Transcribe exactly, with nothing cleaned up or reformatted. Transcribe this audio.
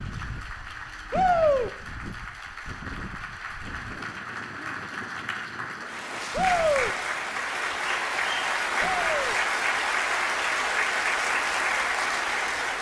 (no speech)